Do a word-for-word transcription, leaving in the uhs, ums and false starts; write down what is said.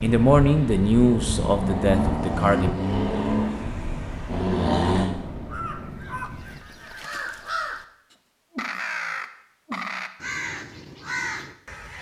In the morning, the news of the death of the cardinal